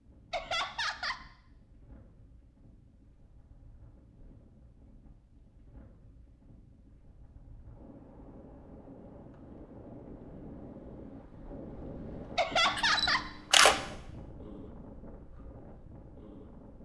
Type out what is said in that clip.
(no speech)